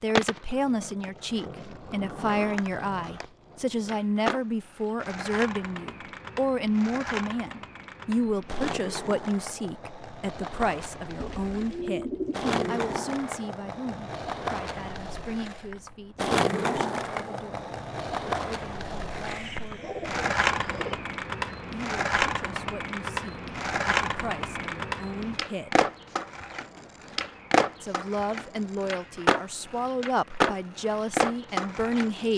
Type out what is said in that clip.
There is a paleness in your cheek and a fire in your eye, such as I never before observed in you, or in mortal man. You will purchase what you seek at the price of your own head. I will soon see by whom, cried Adam, springing to his feet and rushing toward the door, which opened into a long corridor. You will purchase what you seek at the price of your own head. Of love and loyalty are swallowed up by jealousy and burning hate.